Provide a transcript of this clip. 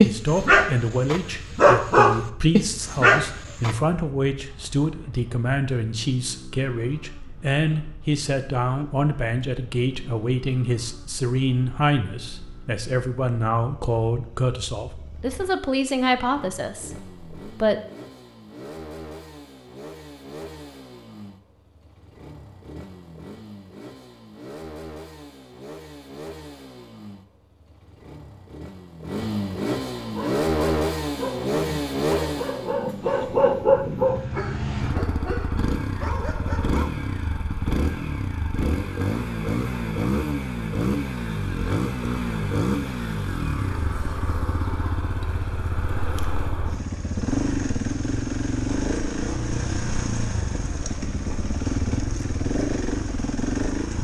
stopped in the village at the priest's house, in front of which stood the commander-in-chief's carriage, and he sat down on the bench at the gate awaiting His Serene Highness, as everyone now called Kutuzov. This is a pleasing hypothesis, but...